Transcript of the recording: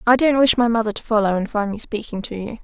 I don't wish my mother to follow and find me speaking to you.